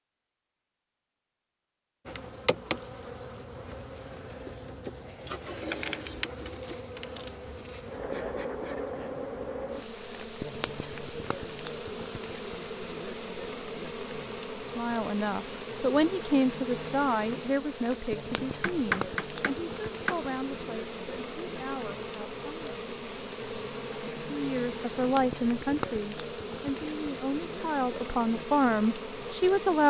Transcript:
Smile enough, but when he came to the sky, there was no pig to be seen, and he searched all round the place for a good hour without finding it. 2 years of her life in the country, and being the only child upon the farm, she was allowed